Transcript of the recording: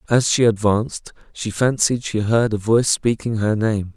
As she advanced, she fancied she heard a voice speaking her name.